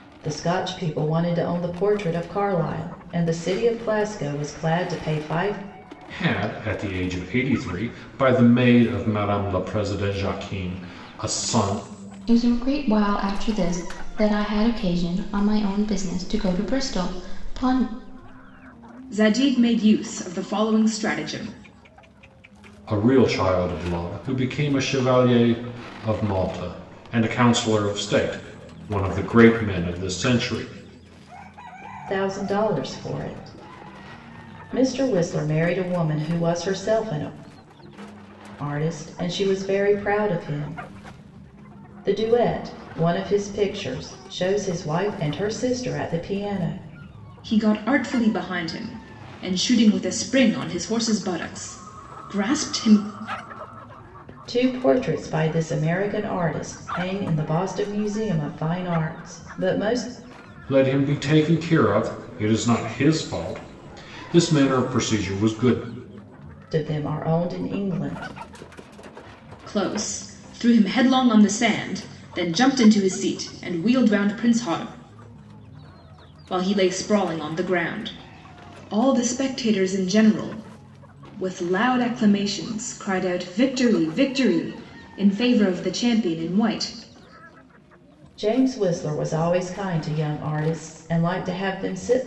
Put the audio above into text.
The Scotch people wanted to own the portrait of Carlyle, and the city of Glasgow was glad to pay had, at the age of 83, by the maid of Madame la Présidente Jacquin, a son. It was a great while after this that I had occasion, on my own business, to go to Bristol. Zadig made use of the following stratagem. A real child of love, who became a Chevalier of Malta, and a Councillor of State, one of the great men of this century. $1,000 for it. Mr. Whistler married a woman who was herself an artist, and she was very proud of him. The duet, one of his pictures, shows his wife and her sister at the piano. He got artfully behind him, and shooting with a spring on his horse's buttocks, grasped him. 2 portraits by this American artist hang in the Boston Museum of Fine Arts, but most... Let him be taken care of. It is not his fault. This manner of procedure was good. Of them are owned in England. Close, threw him headlong on the sand, then jumped into his seat and wheeled round Prince Hottam, while he lay sprawling on the ground. All the spectators in general, with loud acclamations, cried out, "Victory! Victory!" in favor of the champion in white. James Whistler was always kind to young artists and liked to have them sit